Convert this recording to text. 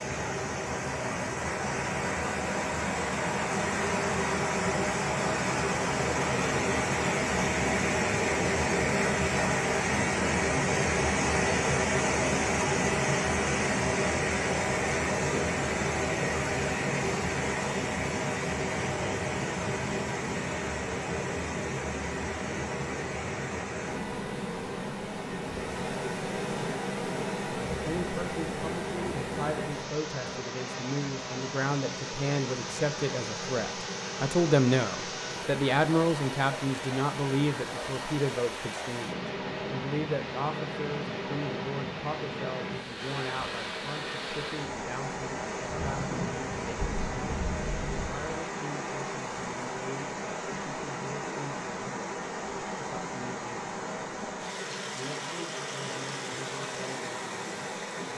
protested against the move on the ground that Japan would accept it as a threat. I told them no, that the admirals and captains did not believe that the torpedo boats could stand it, and believed that the officers and crews aboard the Cockle Shell would be worn out by the constant shipping and downswing of the aircraft.